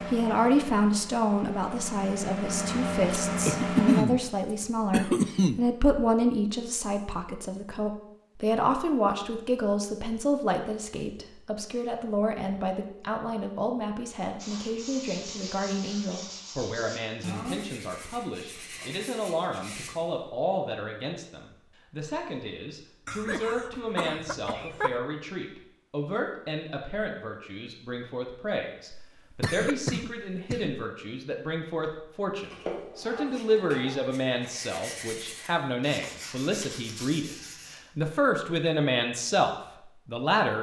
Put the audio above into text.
He had already found a stone about the size of his 2 fists and another slightly smaller, and had put one in each of the side pockets of the coat. They had often watched with giggles the pencil of light that escaped, obscured at the lower end by the outline of old Mappy's head, and occasionally drank to the guardian angel. For where a man's intentions are published, it is an alarm to call up all that are against them. The second is to reserve to a man's self a fair retreat. Overt and apparent virtues bring forth praise, but there be secret and hidden virtues that bring forth fortune. Certain deliveries of a man's self which have no name, felicity breedeth. The first within a man's self, the latter